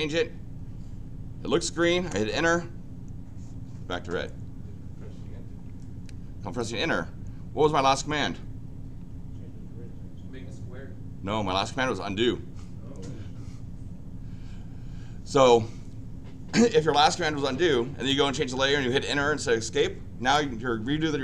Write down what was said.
change it. It looks green. I hit enter. Back to red. I'm pressing enter. What was my last command? Make a square. No, my last command was undo. So if your last command was undo, and then you go and change the layer and you hit enter instead of escape, now you redo